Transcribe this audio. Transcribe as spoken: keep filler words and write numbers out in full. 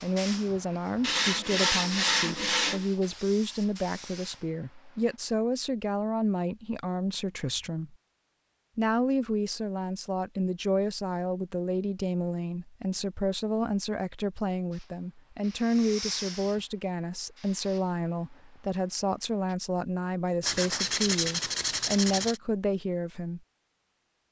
and when he was unarmed he stood upon his feet, for he was bruised in the back with a spear. Yet so as Sir Galeron might, he armed Sir Tristram. Now leave we Sir Launcelot in the Joyous Isle with the Lady Dame Elaine, and Sir Percivale and Sir Ector playing with them, and turn we to Sir Bors de Ganis and Sir Lionel, that had sought Sir Launcelot nigh by the space of two years, and never could they hear of him.